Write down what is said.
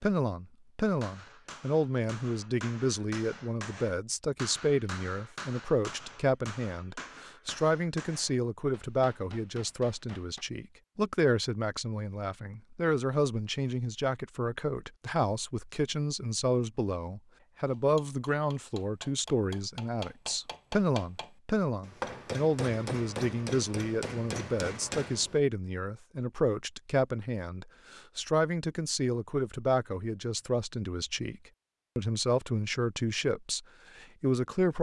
Penelon, Penelon. An old man who was digging busily at one of the beds stuck his spade in the earth and approached, cap in hand, striving to conceal a quid of tobacco he had just thrust into his cheek. "Look there," said Maximilian, laughing. "There is her husband changing his jacket for a coat." The house, with kitchens and cellars below, had above the ground floor 2 stories and attics. Penelon, Penelon. An old man who was digging busily at one of the beds stuck his spade in the earth and approached, cap in hand, striving to conceal a quid of tobacco he had just thrust into his cheek. He himself to insure 2 ships. It was a clear